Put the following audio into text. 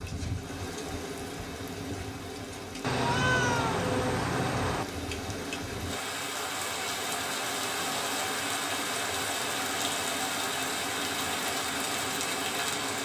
(no speech)